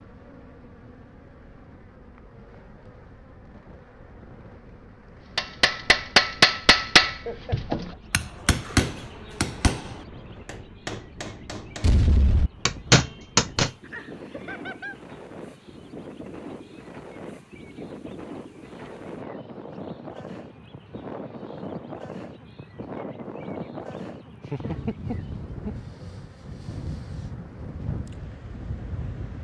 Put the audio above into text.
(no speech)